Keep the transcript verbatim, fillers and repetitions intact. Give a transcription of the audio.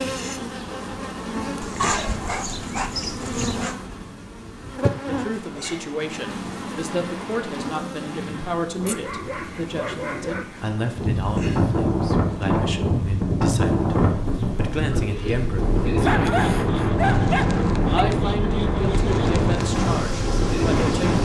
The truth of the situation is that the court has not been given power to meet it, the judge lamented. I left it all in flames, replied Bishop in dissent, but glancing at the Emperor, I find you guilty of the offense charged, but I take